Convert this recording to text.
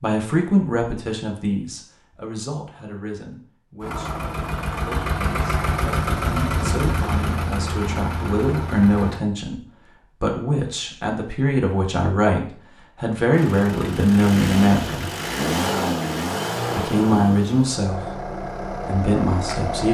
By a frequent repetition of these, a result had arisen, which so common as to attract little or no attention, but which, at the period of which I write, had very rarely been known in America. I became my original self and bent my steps